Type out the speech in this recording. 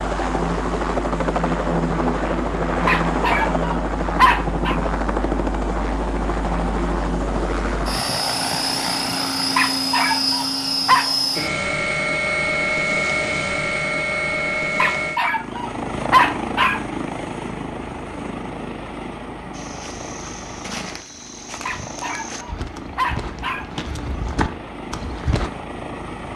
(no speech)